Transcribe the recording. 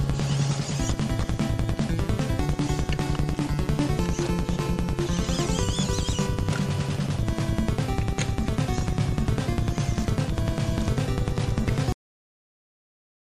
(no speech)